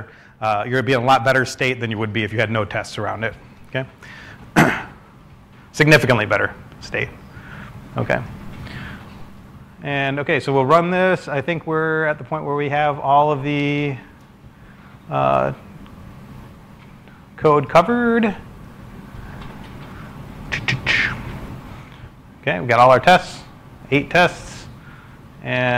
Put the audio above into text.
you're going to be in a lot better state than you would be if you had no tests around it. Okay? Significantly better state. Okay. And okay, so we'll run this. I think we're at the point where we have all of the code covered. Okay, we've got all our tests, 8 tests, and